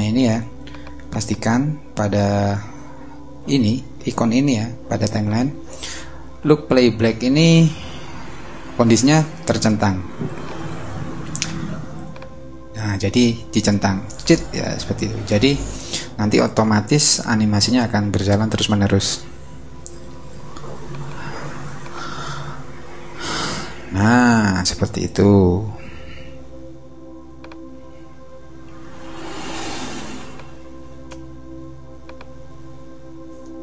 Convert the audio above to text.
Ini ya, pastikan pada ini, ikon ini ya, pada timeline look play black ini kondisinya tercentang. Nah, jadi dicentang, cheat ya, seperti itu. Jadi nanti otomatis animasinya akan berjalan terus menerus. Nah, seperti itu.